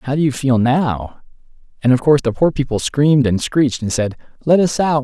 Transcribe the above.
How do you feel now?" And of course the poor people screamed and screeched and said, "Let us out!